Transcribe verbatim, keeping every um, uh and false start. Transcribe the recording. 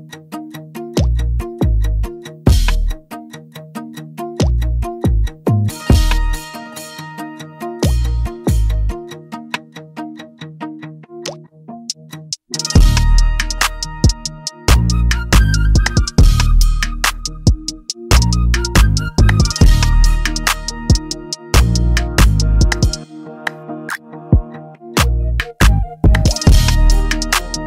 (no speech)